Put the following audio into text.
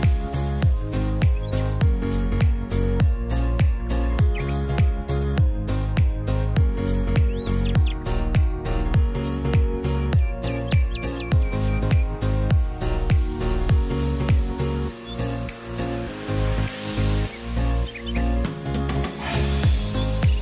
(no speech)